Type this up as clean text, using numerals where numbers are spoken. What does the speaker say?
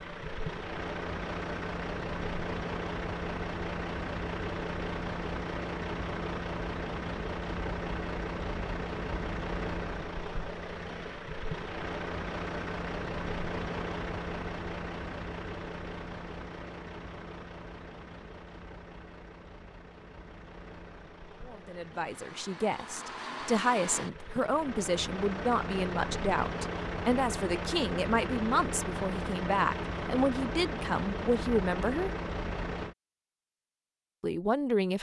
An advisor, she guessed. To Hyacinth, her own position would not be in much doubt. And as for the king, it might be months before he came back. And when he did come, would he remember her? Wondering if